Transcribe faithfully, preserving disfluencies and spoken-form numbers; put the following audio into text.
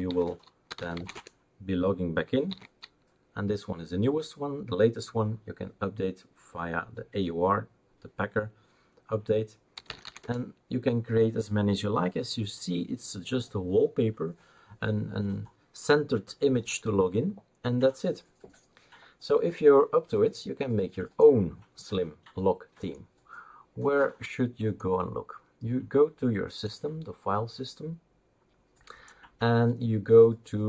you will then be logging back in. And this one is the newest one, the latest one. You can update via the A U R, the Packer update. And you can create as many as you like. As you see, it's just a wallpaper and, and centered image to log in, and that's it. So if you're up to it, you can make your own Slim log theme. Where should you go and look? You go to your system, the file system, and you go to